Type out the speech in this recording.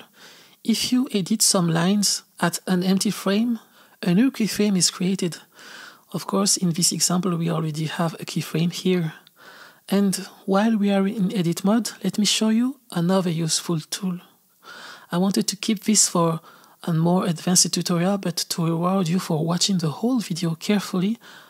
If you edit some lines at an empty frame, a new keyframe is created. Of course, in this example, we already have a keyframe here. And while we are in edit mode, let me show you another useful tool. I wanted to keep this for a more advanced tutorial, but to reward you for watching the whole video carefully,